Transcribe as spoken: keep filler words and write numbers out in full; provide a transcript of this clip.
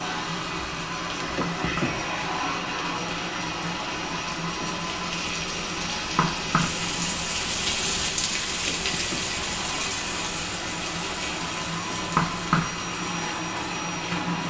(no speech)